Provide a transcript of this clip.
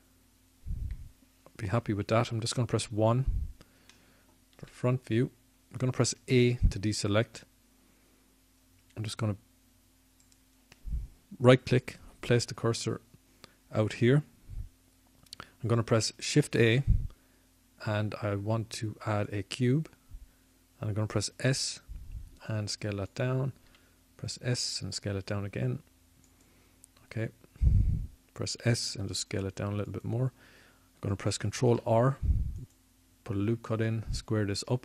Be happy with that. I'm just going to press 1 for front view. I'm going to press A to deselect. I'm just going to right click, place the cursor out here. I'm going to press Shift A and I want to add a cube. And I'm going to press S and scale that down. Press S and scale it down again. Okay. Press S and just scale it down a little bit more. I'm going to press Control R, put a loop cut in, square this up.